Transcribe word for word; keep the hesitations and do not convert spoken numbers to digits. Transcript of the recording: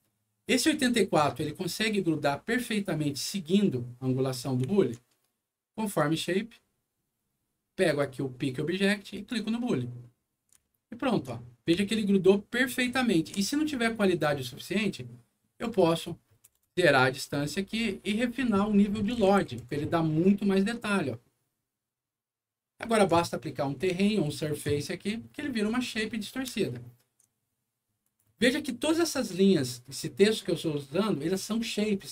Esse oitenta e quatro, ele consegue grudar perfeitamente seguindo a angulação do boolean? Conforme shape, pego aqui o pick object e clico no boolean. E pronto, ó. Veja que ele grudou perfeitamente. E se não tiver qualidade o suficiente, eu posso zerar a distância aqui e refinar o nível de load, para ele dar muito mais detalhe, ó. Agora basta aplicar um terrain ou um surface aqui, que ele vira uma shape distorcida. Veja que todas essas linhas, esse texto que eu estou usando, elas são shapes.